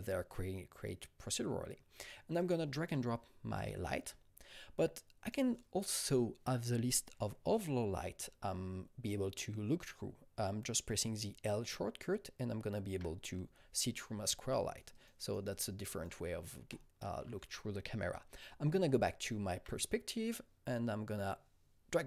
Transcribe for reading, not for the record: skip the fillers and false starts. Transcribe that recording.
they're created procedurally. And I'm gonna drag and drop my light, but I can also have the list of all the light be able to look through. I'm just pressing the L shortcut, and I'm gonna be able to see through my square light. So that's a different way of look through the camera. I'm gonna go back to my perspective, and I'm gonna drag